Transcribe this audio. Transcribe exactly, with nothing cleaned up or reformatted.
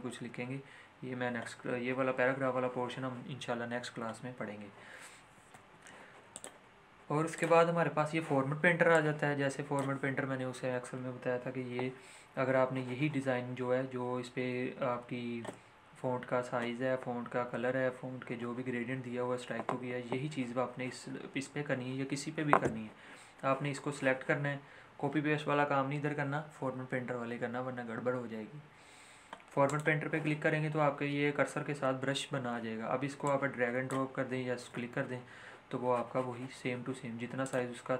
कुछ लिखेंगे। ये मैं नेक्स्ट ये वाला पैराग्राफ वाला पोर्शन हम इंशाल्लाह नेक्स्ट क्लास में पढ़ेंगे। और उसके बाद हमारे पास ये फॉर्मेट पेंटर आ जाता है। जैसे फॉर्मेट पेंटर मैंने उसे एक्सेल में बताया था कि ये अगर आपने यही डिज़ाइन जो है जो इस पर आपकी फ़ॉन्ट का साइज़ है, फ़ॉन्ट का कलर है, फ़ॉन्ट के जो भी ग्रेडियंट दिया हुआ है, स्ट्राइक टू किया है, यही चीज़ आपने इस इस पर करनी है या किसी पे भी करनी है। आपने इसको सिलेक्ट करना है, कॉपी पेस्ट वाला काम नहीं इधर करना, फॉर्मेट पेंटर वाले करना, वरना गड़बड़ हो जाएगी। फॉर्मेट पेंटर पे क्लिक करेंगे तो आपके ये कर्सर के साथ ब्रश बना आ जाएगा। अब इसको आप ड्रैग एंड ड्रॉप कर दें या क्लिक कर दें तो वो आपका वही सेम टू सेम जितना साइज़ उसका